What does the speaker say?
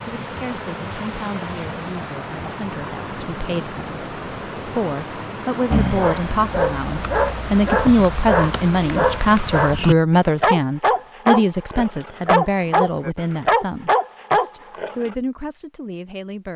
He would scarcely get 10 pounds a year of usurers out of 100 that was to be paid him. For, what with her board and pauper allowance, and the continual presents in money which passed to her through her mother's hands, Lydia's expenses had been very little within that sum. Who had been requested to leave Haileybury